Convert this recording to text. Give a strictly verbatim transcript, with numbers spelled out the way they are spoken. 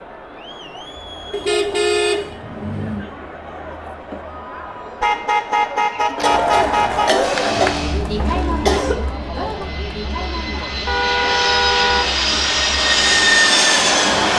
(no speech)